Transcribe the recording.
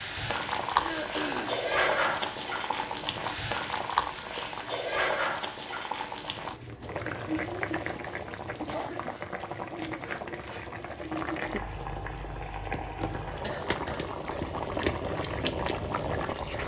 (no speech)